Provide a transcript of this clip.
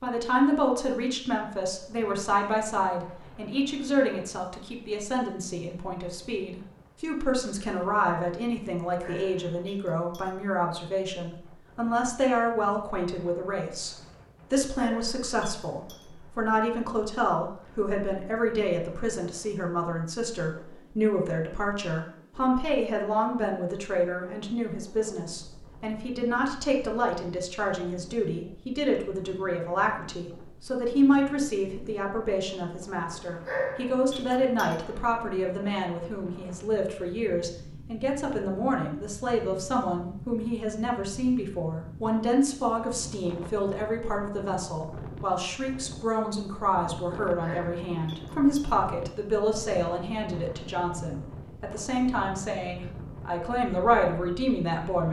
By the time the boats had reached Memphis, they were side by side, and each exerting itself to keep the ascendancy in point of speed. Few persons can arrive at anything like the age of the Negro by mere observation, unless they are well acquainted with the race. This plan was successful, for not even Clotel, who had been every day at the prison to see her mother and sister, knew of their departure. Pompey had long been with the trader and knew his business, and if he did not take delight in discharging his duty, he did it with a degree of alacrity, so that he might receive the approbation of his master. He goes to bed at night the property of the man with whom he has lived for years, and gets up in the morning the slave of someone whom he has never seen before. One dense fog of steam filled every part of the vessel, while shrieks, groans, and cries were heard on every hand. From his pocket the bill of sale and handed it to Johnson, at the same time saying, "I claim the right of redeeming that boy